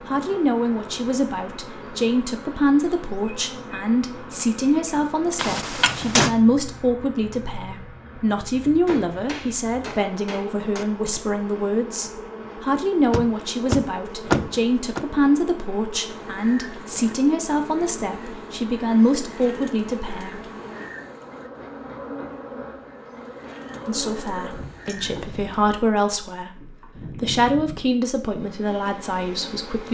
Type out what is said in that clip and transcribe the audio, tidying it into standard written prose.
Hardly knowing what she was about, Jane took the pan to the porch and, seating herself on the step, she began most awkwardly to pare. "Not even your lover?" he said, bending over her and whispering the words. Hardly knowing what she was about, Jane took the pan to the porch and, seating herself on the step, she began most awkwardly to pare. And so far, friendship if her heart were elsewhere. The shadow of keen disappointment in the lads' eyes was quickly